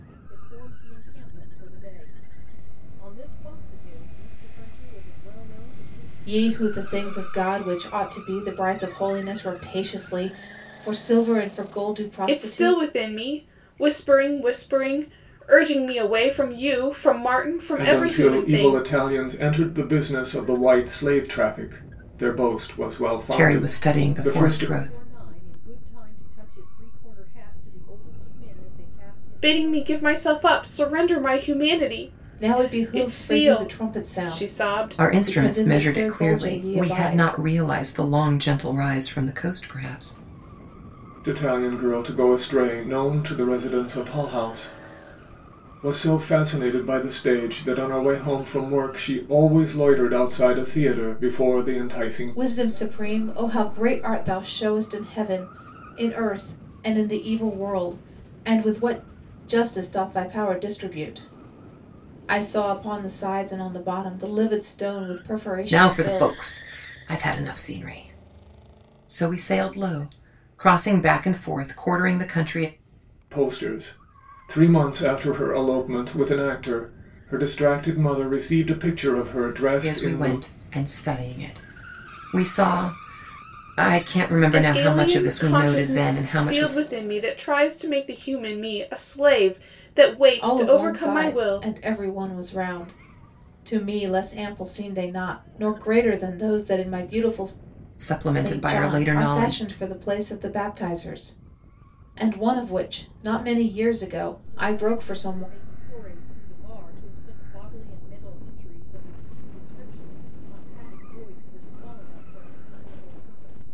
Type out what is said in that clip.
It formed the encampment for the day. On this post of his, Easter country was as well known to be. Ye who the things of God which ought to be the brides of holiness rapaciously, for silver and for gold do prostitute. It's still within me, whispering, urging me away from you, from Martin, from every human thing. Until evil Italians entered the business of the white slave traffic, their boast was well founded. Terry was studying the forest growth. Bidding me give myself up, surrender my humanity. Now it behooves for you the trumpet sound, she sobbed. Our instruments measured it clearly. We had not realized the long, gentle rise from the coast, perhaps. Italian girl to go astray, known to the residents of Hull House, was so fascinated by the stage that on her way home from work she always loitered outside a theater before the enticing Wisdom supreme, oh how great art thou showest in heaven, in earth, and in the evil world, and with what justice doth thy power distribute. I saw upon the sides and on the bottom the livid stone with perforations. Now for the folks. I've had enough scenery. So we sailed low, crossing back and forth, quartering the country. Posters. 3 months after her elopement with an actor, her distracted mother received a picture of her dressed as we went and studying it. We saw, I can't remember now how much of this we noted then and how much was sealed within me that tries to make the human me a slave that waits to overcome my will. And every one was round. To me less ample seemed they not, nor greater than those that in my beautiful supplemented by our later knowledge, fashioned for the place of the baptizers, and one of which, not many years ago, I broke for some white forays through the bar to inflict bodily and mental injuries of a description on past boys who were small enough for his